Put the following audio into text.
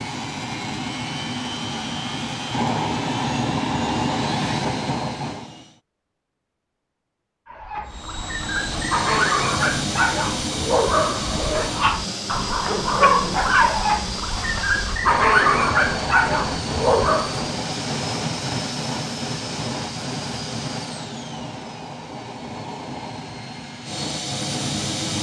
(no speech)